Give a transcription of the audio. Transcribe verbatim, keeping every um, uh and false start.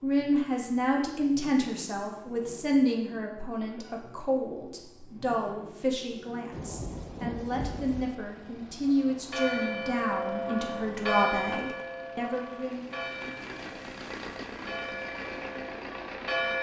Rin has now to content herself with sending her opponent a cold, dull, fishy glance, and let the Nipper continue its journey down into her draw bag, ever grinning.